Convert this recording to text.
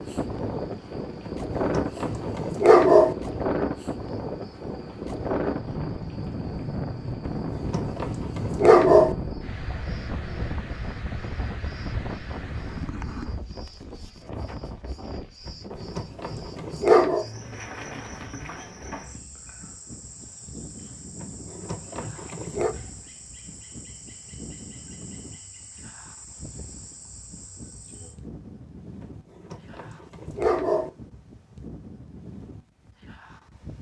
(no speech)